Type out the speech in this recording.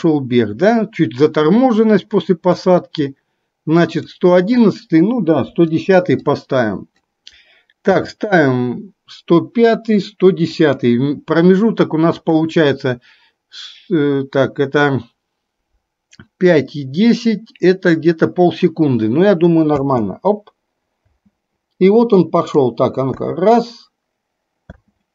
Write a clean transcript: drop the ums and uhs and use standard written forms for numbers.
бег, да, чуть заторможенность после посадки. Значит, 111, ну да, 110 поставим. Так, ставим 105, 110. Промежуток у нас получается, так, это 5 и 10, это где-то полсекунды. Ну, я думаю, нормально. Оп. И вот он пошел. Так, а ну-ка, раз.